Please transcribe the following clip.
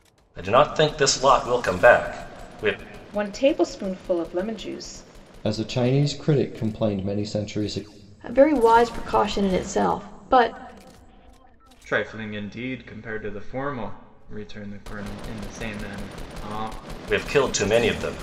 I do not think this lot will come back. We have 1 tablespoonful of lemon juice. As a Chinese critic complained many centuries ago. A very wise precaution in itself, but trifling indeed compared to the formal, returned the colonel in the same manner. We have killed too many of them.